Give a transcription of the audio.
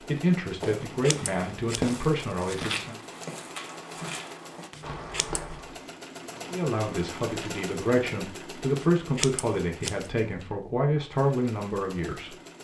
interest at the great man to attend personally. He allowed this hobby to give a direction to the first complete holiday he had taken for quite a startling number of years.